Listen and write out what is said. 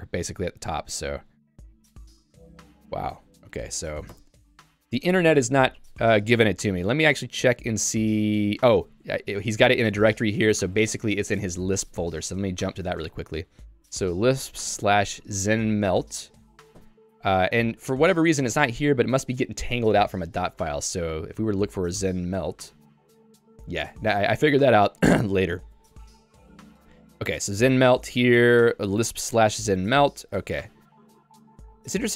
basically at the top. So, wow. Okay, so the internet is not giving it to me. Let me actually check and see. Oh, he's got it in a directory here. So basically it's in his Lisp folder. So let me jump to that really quickly. So Lisp/zenmelt. And for whatever reason, it's not here, but it must be getting tangled out from a .dot file. So if we were to look for a zenmelt, yeah, I figured that out later. Okay, so zenmelt here, Lisp/zenmelt. Okay. It's interesting.